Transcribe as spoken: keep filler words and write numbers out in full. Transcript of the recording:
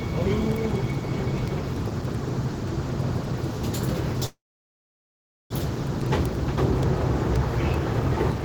(no speech)